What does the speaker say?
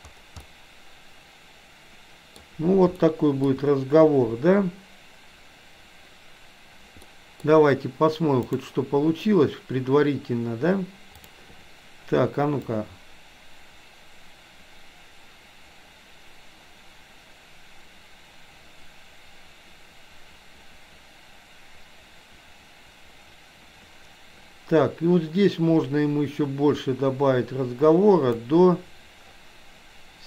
Ну, вот такой будет разговор, да? Давайте посмотрим, хоть что получилось предварительно, да? Так, а ну-ка. Так, и вот здесь можно ему еще больше добавить разговора до